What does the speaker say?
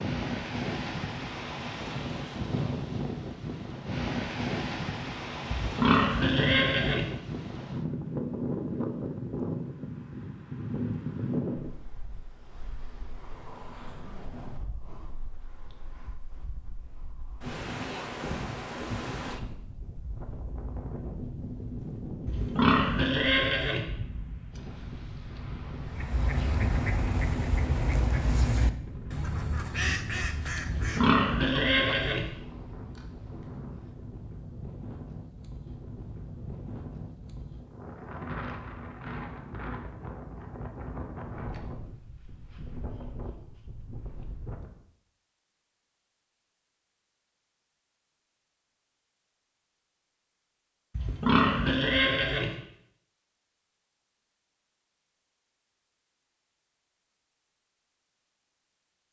(no speech)